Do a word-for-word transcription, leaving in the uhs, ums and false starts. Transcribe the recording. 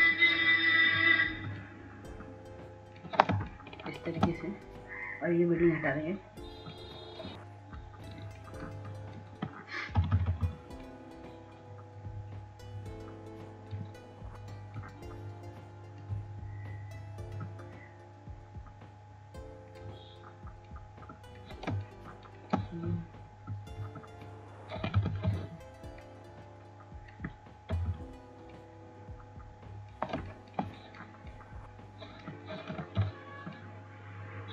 इस तरीके से, और ये बिल्डिंग हटा देंगे।